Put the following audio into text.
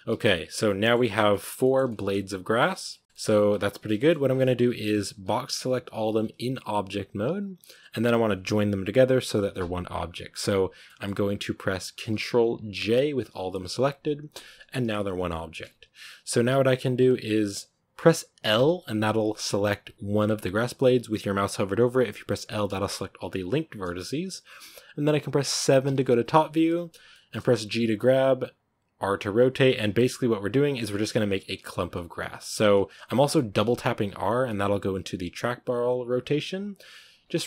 Okay, so now we have 4 blades of grass. So that's pretty good. What I'm going to do is box select all of them in object mode, and then I want to join them together so that they're one object. So I'm going to press Ctrl J with all of them selected, and now they're one object. So now what I can do is press L, and that'll select one of the grass blades with your mouse hovered over it. If you press L, that'll select all the linked vertices. And then I can press 7 to go to top view, and press G to grab, R to rotate, and basically what we're doing is we're just going to make a clump of grass. So I'm also double tapping R, and that'll go into the trackball rotation. Just